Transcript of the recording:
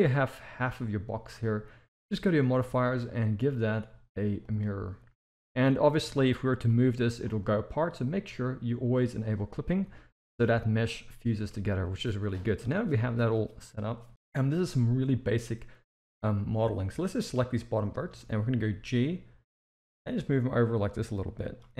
you have half of your box here, just go to your modifiers and give that a mirror. And obviously if we were to move this, it'll go apart. So make sure you always enable clipping so that mesh fuses together, which is really good. So now we have that all set up. And this is some really basic modeling. So let's just select these bottom parts and we're going to go G and just move them over like this a little bit.